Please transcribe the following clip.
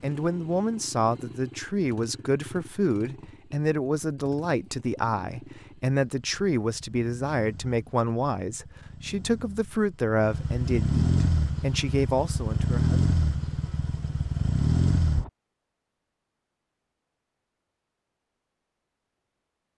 And when the woman saw that the tree was good for food, and that it was a delight to the eye, and that the tree was to be desired to make one wise, she took of the fruit thereof, and did eat, and she gave also unto her husband.